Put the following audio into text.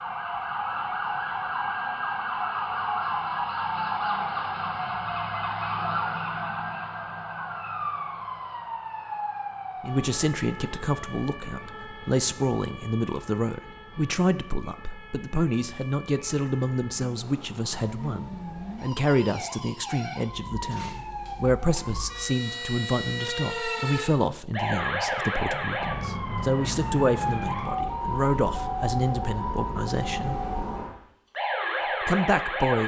in which a sentry had kept a comfortable lookout, lay sprawling in the middle of the road. We tried to pull up, but the ponies had not yet settled among themselves which of us had won, and carried us to the extreme edge of the town, where a precipice seemed to invite them to stop, and we fell off into the arms of the Puerto Ricans. So we slipped away from the main body and rode off as an independent organisation. "Come back, boys,"